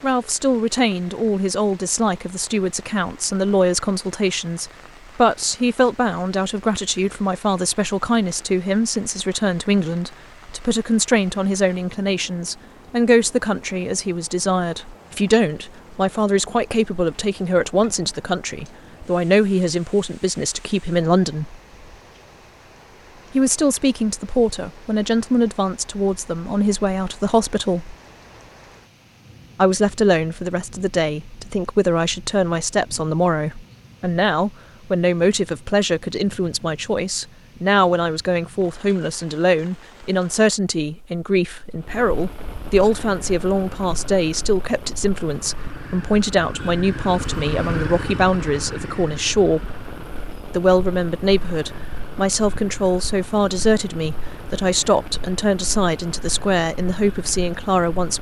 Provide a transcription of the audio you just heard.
Ralph still retained all his old dislike of the steward's accounts and the lawyer's consultations, but he felt bound, out of gratitude for my father's special kindness to him since his return to England, to put a constraint on his own inclinations, and go to the country as he was desired. "If you don't, my father is quite capable of taking her at once into the country, though I know he has important business to keep him in London." He was still speaking to the porter when a gentleman advanced towards them on his way out of the hospital. I was left alone for the rest of the day to think whither I should turn my steps on the morrow. And now, when no motive of pleasure could influence my choice, now when I was going forth homeless and alone, in uncertainty, in grief, in peril, the old fancy of long past days still kept its influence, and pointed out my new path to me among the rocky boundaries of the Cornish shore. The well-remembered neighbourhood, my self-control so far deserted me that I stopped and turned aside into the square in the hope of seeing Clara once